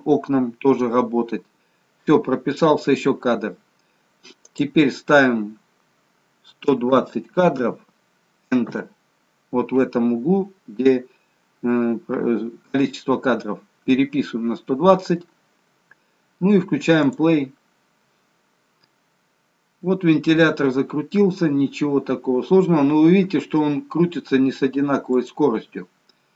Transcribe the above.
окнам тоже работать. Все, прописался еще кадр. Теперь ставим 120 кадров. Enter. Вот в этом углу, где количество кадров. Переписываем на 120. Ну и включаем play. Вот вентилятор закрутился, ничего такого сложного, но вы видите, что он крутится не с одинаковой скоростью.